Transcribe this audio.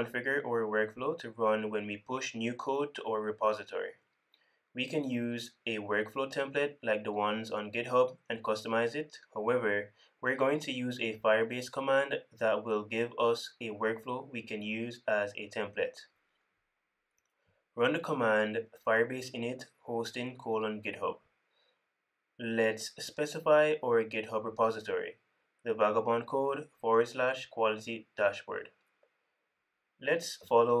configure our workflow to run when we push new code to our repository. We can use a workflow template like the ones on GitHub and customize it. However, we're going to use a Firebase command that will give us a workflow we can use as a template. Run the command firebase init hosting:/GitHub. Let's specify our GitHub repository, the Vagabond code /quality dashboard. Let's follow